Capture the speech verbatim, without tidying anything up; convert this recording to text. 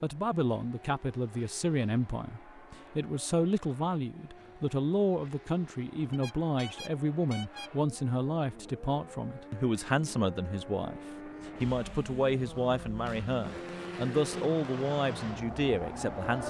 At Babylon, the capital of the Assyrian Empire, it was so little valued that a law of the country even obliged every woman once in her life to depart from it. Who was handsomer than his wife, he might put away his wife and marry her, and thus all the wives in Judea except the handsome